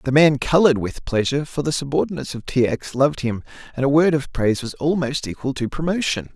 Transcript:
The man coloured with pleasure, for the subordinates of TX loved him, and a word of praise was almost equal to promotion.